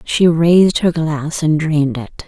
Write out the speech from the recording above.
She raised her glass and drained it.